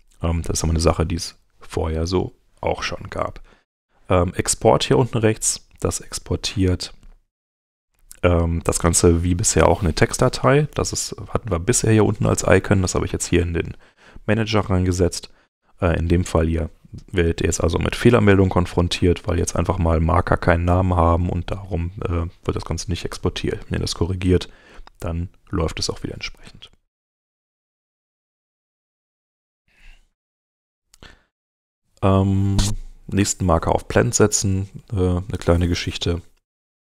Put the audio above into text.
Das ist aber eine Sache, die es vorher so auch schon gab. Export hier unten rechts, das exportiert das Ganze wie bisher auch eine Textdatei. Hatten wir bisher hier unten als Icon, das habe ich jetzt hier in den Manager reingesetzt. In dem Fall hier werdet ihr jetzt also mit Fehlermeldungen konfrontiert, weil jetzt einfach mal Marker keinen Namen haben und darum wird das Ganze nicht exportiert. Wenn ihr das korrigiert, dann läuft es auch wieder entsprechend. Nächsten Marker auf Blend setzen, eine kleine Geschichte.